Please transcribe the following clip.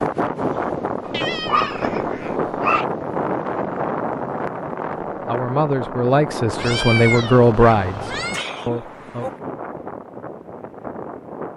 Our mothers were like sisters when they were girl brides.